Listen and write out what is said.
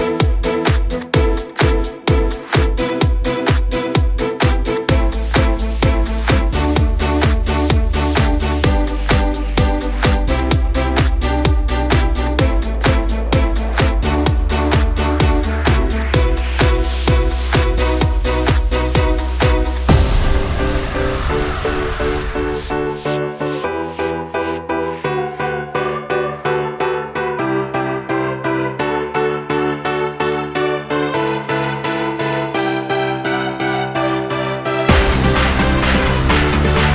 (no speech)